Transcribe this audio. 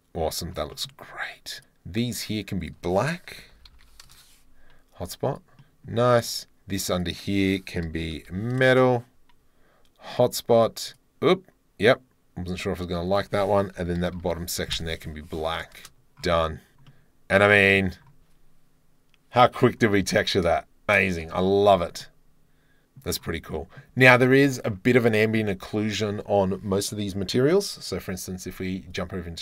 Awesome, that looks great. These here can be black. Hotspot, nice. This under here can be metal. Hotspot, oop, yep. Wasn't sure if I was going to like that one. And then that bottom section there can be black. Done. And I mean, how quick did we texture that? Amazing. I love it. That's pretty cool. Now, there is a bit of an ambient occlusion on most of these materials. So for instance, if we jump over into